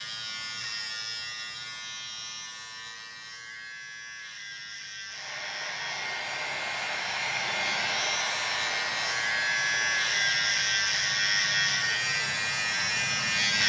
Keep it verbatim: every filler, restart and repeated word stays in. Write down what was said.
(no speech)